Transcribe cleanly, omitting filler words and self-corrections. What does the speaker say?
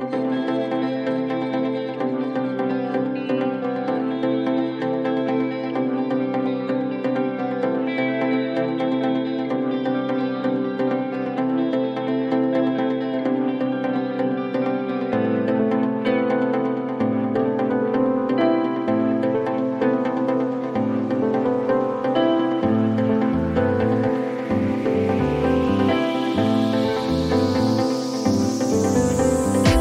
(no speech)